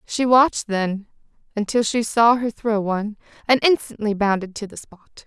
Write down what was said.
She watched then, until she saw her throw one, and instantly bounded to the spot.